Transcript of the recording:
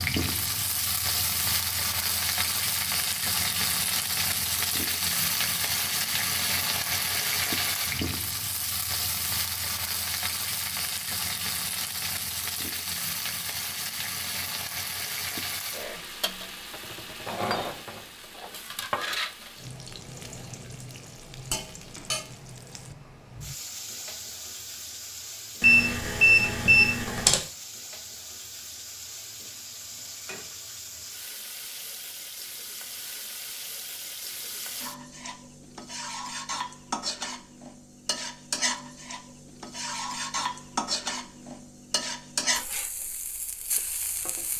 (no speech)